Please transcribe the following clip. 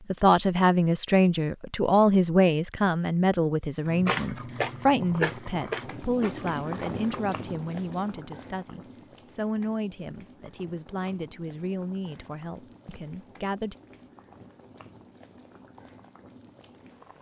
The thought of having a stranger to all his ways come and meddle with his arrangements, frighten his pets, pull his flowers, and interrupt him when he wanted to study, so annoyed him that he was blinded to his real need for help. Gathered